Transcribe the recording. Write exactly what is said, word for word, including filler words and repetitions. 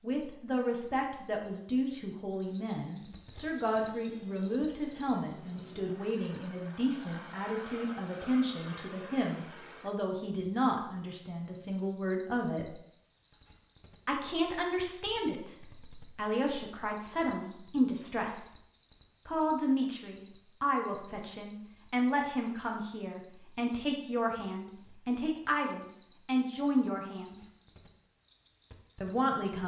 With the respect that was due to holy men, Sir Godfrey removed his helmet and stood waiting in a decent attitude of attention to the hymn, although he did not understand a single word of it. "I can't understand it," Alyosha cried suddenly, in distress. "Call Dmitri. I will fetch him, and let him come here, and take your hand, and take Ivan's, and join your hands." The Wantley